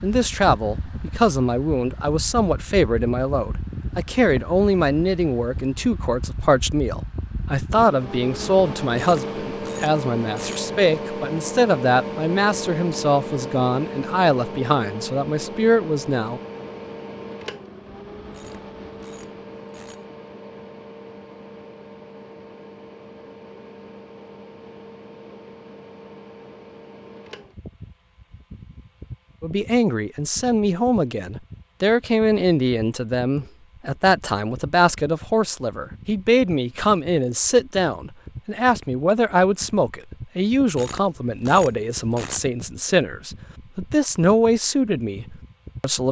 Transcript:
In this travel, because of my wound, I was somewhat favored in my load. I carried only my knitting work and 2 quarts of parched meal. I thought of being sold to my husband, as my master spake, but instead of that, my master himself was gone, and I left behind, so that my spirit was now would be angry and send me home again. There came an Indian to them at that time with a basket of horse liver. He bade me come in and sit down, and asked me whether I would smoke it, a usual compliment nowadays amongst saints and sinners, but this no way suited me.